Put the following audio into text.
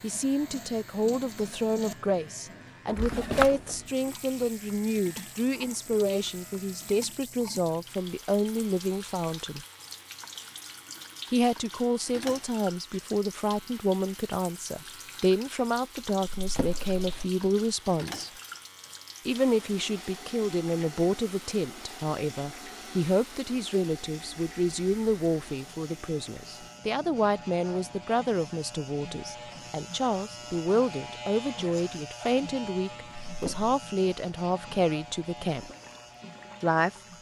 he seemed to take hold of the throne of grace, and with a faith strengthened and renewed, drew inspiration for his desperate resolve from the only living fountain. He had to call several times before the frightened woman could answer. Then from out the darkness there came a feeble response. Even if he should be killed in an abortive attempt, however, he hoped that his relatives would resume the warfare for the prisoners. The other white man was the brother of Mr. Waters, and Charles, bewildered, overjoyed, yet faint and weak, was half led and half carried to the camp. Life,